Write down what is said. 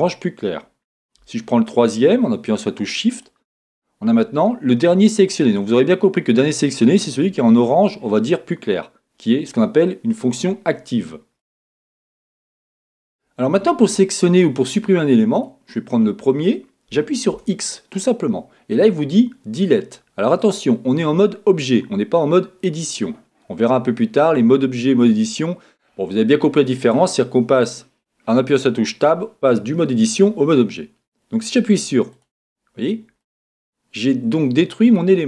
plus clair. Si je prends le troisième, en appuyant sur la touche Shift, on a maintenant le dernier sélectionné. Donc vous aurez bien compris que le dernier sélectionné, c'est celui qui est en orange, on va dire plus clair, qui est ce qu'on appelle une fonction active. Alors maintenant, pour sélectionner ou pour supprimer un élément, je vais prendre le premier, j'appuie sur X, tout simplement. Et là, il vous dit Delete. Alors attention, on est en mode objet, on n'est pas en mode édition. On verra un peu plus tard les modes objet et mode édition. Bon, vous avez bien compris la différence, c'est-à-dire qu'on passe, en appuyant sur la touche Tab, on passe du mode édition au mode objet. Donc si j'appuie sur, vous voyez, j'ai donc détruit mon élément.